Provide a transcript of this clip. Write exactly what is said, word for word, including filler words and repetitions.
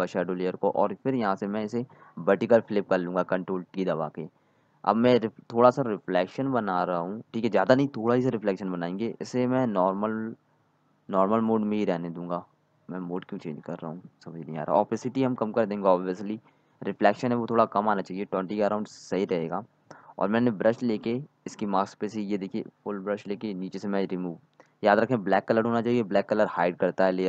Shadow layer को, और फिर यहाँ से मैं इसे वर्टिकल फ्लिप कर लूँगा कंट्रोल टी दबा के। अब मैं थोड़ा सा रिफ्लेक्शन बना रहा हूँ, ठीक है, ज़्यादा नहीं, थोड़ा ही सा रिफ्लेक्शन बनाएंगे। इसे मैं नॉर्मल नॉर्मल मोड में ही रहने दूंगा। मैं मोड क्यों चेंज कर रहा हूँ समझ नहीं आ रहा। ऑपेसिटी हम कम कर देंगे, ऑब्वियसली रिफ्लेक्शन है वो थोड़ा कम आना चाहिए, ट्वेंटी के अराउंड सही रहेगा। और मैंने ब्रश लेके इसकी मास्क पे से ये देखिए फुल ब्रश लेके नीचे से मैं रिमूव, याद रखें ब्लैक कलर होना चाहिए, ब्लैक कलर हाइड करता है लेयर